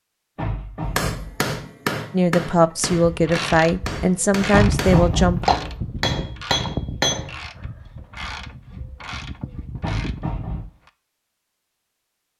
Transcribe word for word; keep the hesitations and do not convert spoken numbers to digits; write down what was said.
Near the pups, you will get a fight, and sometimes they will jump.